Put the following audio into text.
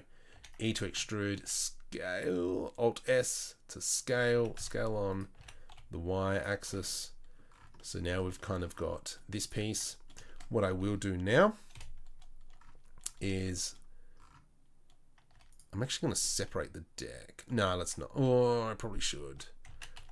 E to extrude, scale, Alt S to scale on the Y axis. So now we've kind of got this piece. What I will do now is I'm actually going to separate the deck. No, let's not. Oh, I probably should.